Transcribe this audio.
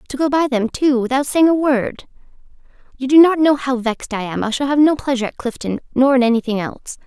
to go by them, too, without saying a word. You do not know how vexed I am. I shall have no pleasure at Clifton, nor in anything else.